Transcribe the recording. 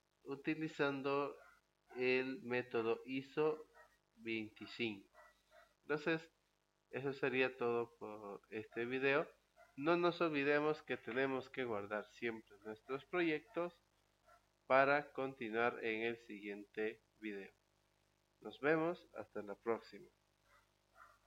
utilizando el método ISO 25. Entonces, eso sería todo por este video. No nos olvidemos que tenemos que guardar siempre nuestros proyectos para continuar en el siguiente video. Nos vemos hasta la próxima.